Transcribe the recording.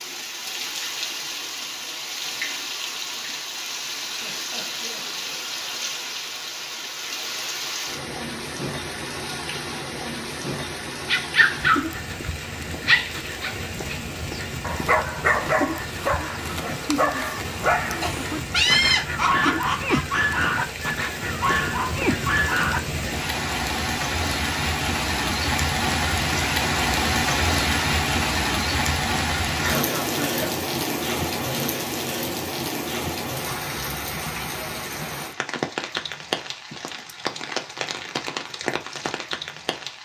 (no speech)